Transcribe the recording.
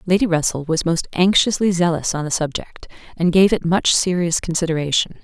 Lady Russell was most anxiously zealous on the subject, and gave it much serious consideration.